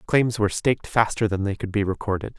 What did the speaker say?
Claims were staked faster than they could be recorded.